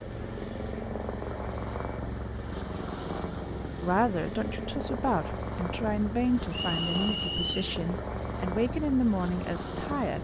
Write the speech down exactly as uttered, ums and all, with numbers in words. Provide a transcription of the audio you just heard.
Rather, don't you toss about and try in vain to find an easy position, and waken in the morning as tired